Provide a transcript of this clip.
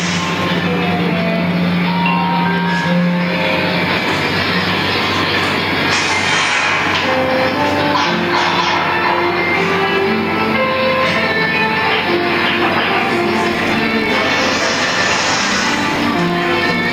(no speech)